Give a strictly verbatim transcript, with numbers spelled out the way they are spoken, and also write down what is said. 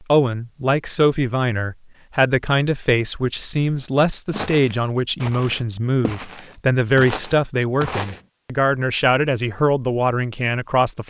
Owen, like Sophie Viner, had the kind of face which seems less the stage on which emotions move than the very stuff they work in. Gardner shouted as he hurled the watering can across the